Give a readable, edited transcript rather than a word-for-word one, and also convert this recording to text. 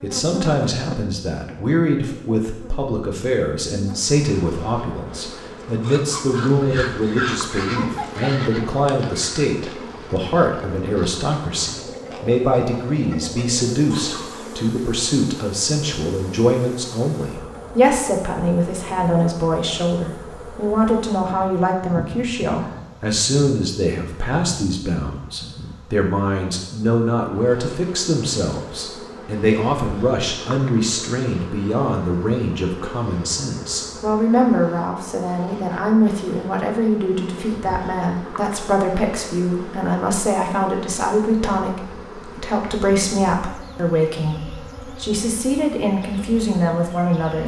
It sometimes happens that, wearied with public affairs and sated with opulence, amidst the ruin of religious belief and the decline of the state, the heart of an aristocracy may by degrees be seduced to the pursuit of sensual enjoyments only. Yes, said Putney, with his hand on his boy's shoulder. We wanted to know how you liked the Mercutio. As soon as they have passed these bounds, their minds know not where to fix themselves, and they often rush unrestrained beyond the range of common sense. Well, remember, Ralph, said Annie, that I'm with you in whatever you do to defeat that man. That's Brother Peck's view, and I must say I found it decidedly tonic. It helped to brace me up for waking. She succeeded in confusing them with one another